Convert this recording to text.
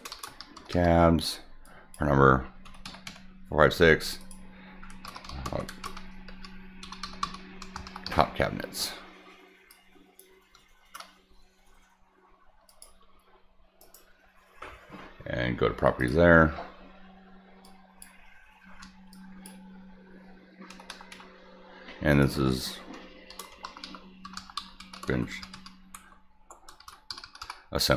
tabs for number 456, top cabinets. And go to properties there. And this is bench assembly.